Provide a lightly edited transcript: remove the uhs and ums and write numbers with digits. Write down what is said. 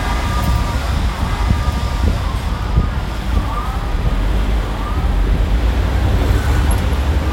(no speech)